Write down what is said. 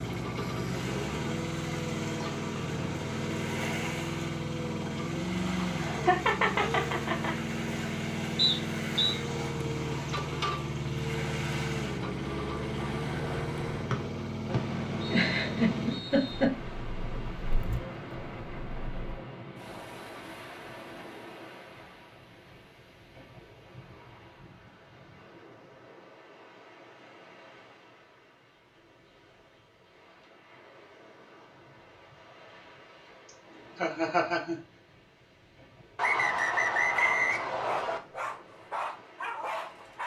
(no speech)